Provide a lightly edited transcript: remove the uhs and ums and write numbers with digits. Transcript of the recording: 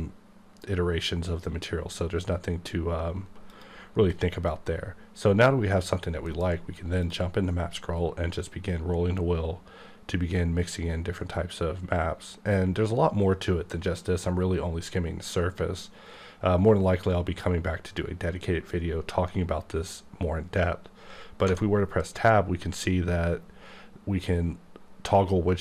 iterations of the material, so there's nothing to really think about there. So now that we have something that we like, we can then jump into Map Scroll and just begin rolling the wheel to begin mixing in different types of maps. And there's a lot more to it than just this. I'm really only skimming the surface. More than likely I'll be coming back to do a dedicated video talking about this more in depth. But if we were to press tab, we can see that we can toggle which